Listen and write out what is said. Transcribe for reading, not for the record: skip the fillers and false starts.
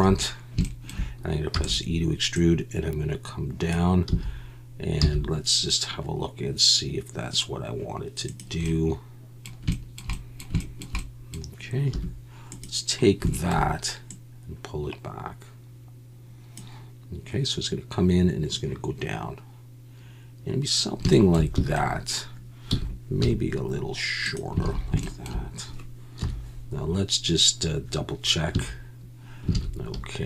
front. I need to press E to extrude, and I'm going to come down, and let's just have a look and see if that's what I wanted to do. Okay, let's take that and pull it back. Okay, so it's going to come in and it's going to go down. And be something like that. Maybe a little shorter like that. Now let's just double check. Okay.